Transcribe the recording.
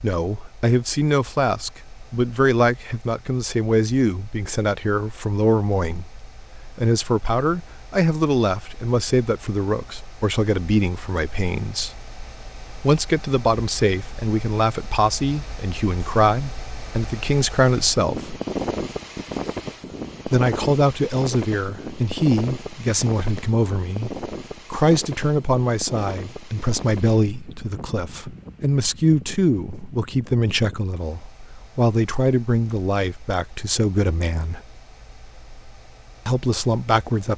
No, I have seen no flask, but very like have not come the same way as you, being sent out here from Lower Moyne. And as for powder, I have little left, and must save that for the rooks, or shall get a beating for my pains. Once get to the bottom safe, and we can laugh at Posse, and hue and cry, and at the King's Crown itself. Then I called out to Elzevir, and he, guessing what had come over me, cries to turn upon my side, and press my belly to the cliff. And Maskew, too, will keep them in check a little, while they try to bring the life back to so good a man. Helpless slump backwards up